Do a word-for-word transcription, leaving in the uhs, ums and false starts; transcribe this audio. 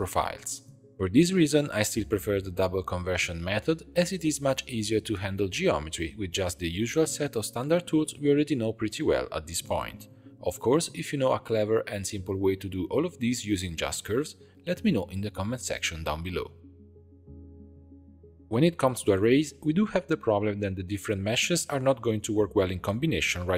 profiles. For this reason, I still prefer the double conversion method, as it is much easier to handle geometry with just the usual set of standard tools we already know pretty well at this point. Of course, if you know a clever and simple way to do all of this using just curves, let me know in the comment section down below. When it comes to arrays, we do have the problem that the different meshes are not going to work well in combination right